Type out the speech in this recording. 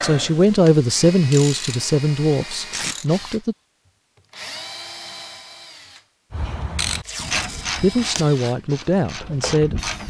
So she went over the 7 hills to the 7 dwarfs, knocked at the... Little Snow White looked out and said,